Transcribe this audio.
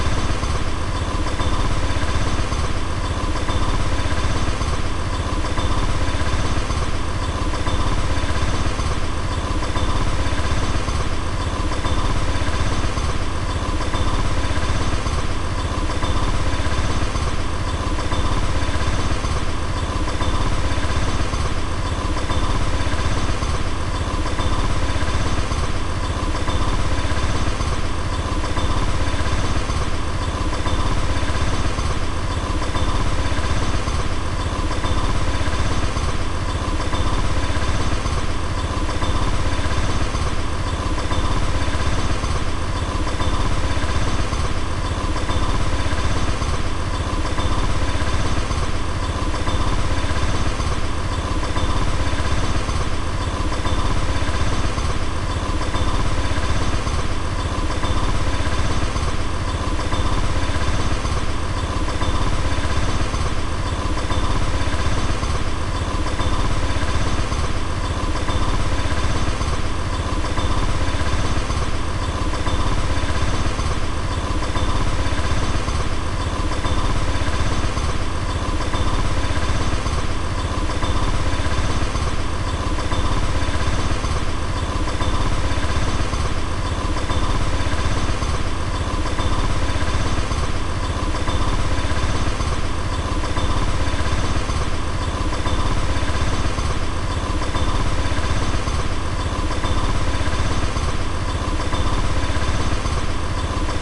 (no speech)